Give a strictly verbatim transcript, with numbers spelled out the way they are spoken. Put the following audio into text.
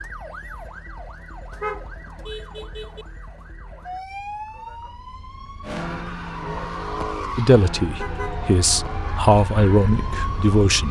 Fidelity, his half-ironic devotion.